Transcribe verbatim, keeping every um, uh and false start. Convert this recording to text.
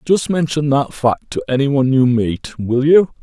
Just mention that fact to anyone you meet, will you?